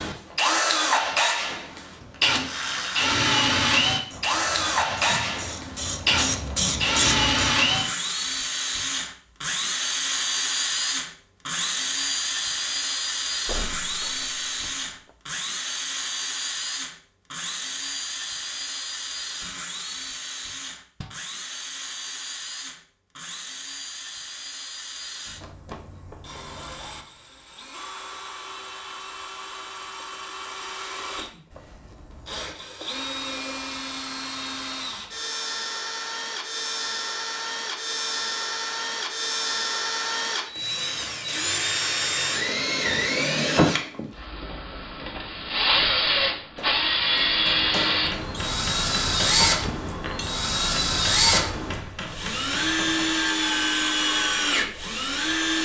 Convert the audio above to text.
(no speech)